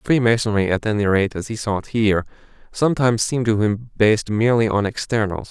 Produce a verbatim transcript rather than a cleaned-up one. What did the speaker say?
Freemasonry, at any rate as he saw it here, sometimes seemed to him based merely on externals.